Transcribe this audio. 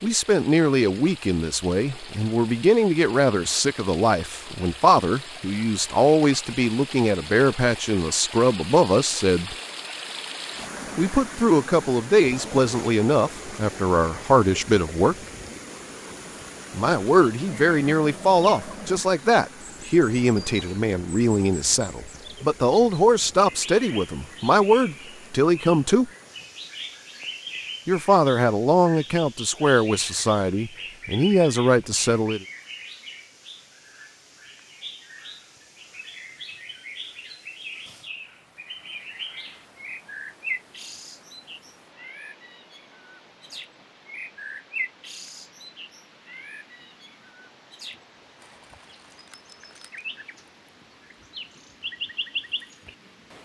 We spent nearly a week in this way, and were beginning to get rather sick of the life, when Father, who used always to be looking at a bare patch in the scrub above us, said, "We put through a couple of days pleasantly enough, after our hardish bit of work." My word, he'd very nearly fall off, just like that. Here he imitated a man reeling in his saddle. But the old horse stopped steady with him, my word, till he come to. Your father had a long account to square with society, and he has a right to settle it.